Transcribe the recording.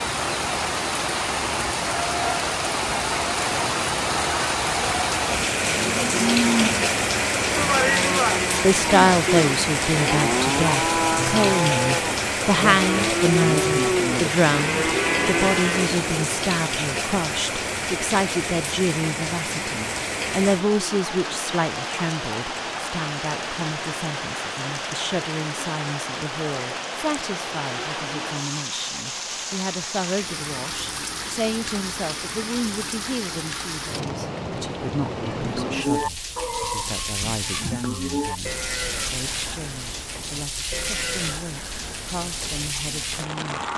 They styled those who'd been about to death Coleman, the hanged, the murdered, the drowned, the bodies that had been stabbed and crushed, excited their jeering vivacity, and their voices, which slightly trembled, stammered out comical sentences amidst the shuddering silence of the hall. Satisfied with his examination, he had a thorough good wash, saying to himself that the wound would be healed in a few days. But he could not repress a shudder as he felt their eyes examining him. They exchanged the like of trusting weight cast on the head of someone.